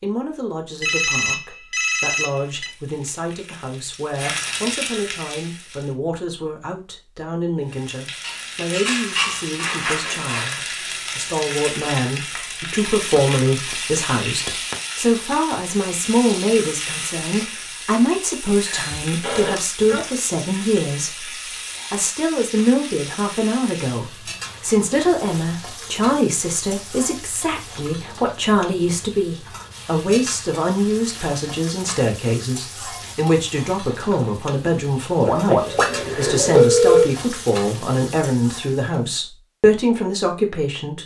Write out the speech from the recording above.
In one of the lodges of the park, that lodge within sight of the house where, once upon a time, when the waters were out down in Lincolnshire, my lady used to see the keeper's child, a stalwart man, who to formerly was housed. So far as my small maid is concerned, I might suppose time to have stood for 7 years, as still as the mill did half an hour ago, since little Emma, Charlie's sister, is exactly what Charlie used to be. A waste of unused passages and staircases, in which to drop a comb upon a bedroom floor at night is to send a stealthy footfall on an errand through the house. Reverting from this occupation to